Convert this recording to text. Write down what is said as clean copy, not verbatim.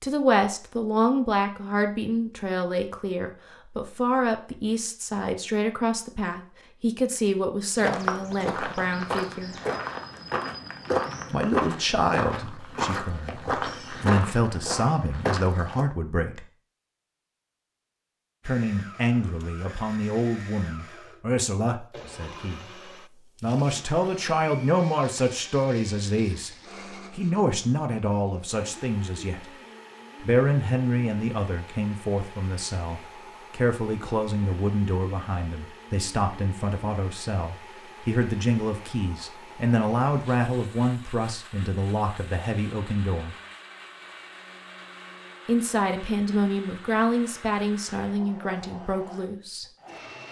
To the west, the long, black, hard-beaten trail lay clear, but far up the east side, straight across the path, he could see what was certainly a limp, brown figure. "My little child," she cried, and then fell to sobbing as though her heart would break. Turning angrily upon the old woman, "Ursula," said he, "thou must tell the child no more such stories as these. He knoweth not at all of such things as yet." Baron Henry and the other came forth from the cell. Carefully closing the wooden door behind them, they stopped in front of Otto's cell. He heard the jingle of keys, and then a loud rattle of one thrust into the lock of the heavy oaken door. Inside, a pandemonium of growling, spatting, snarling, and grunting broke loose.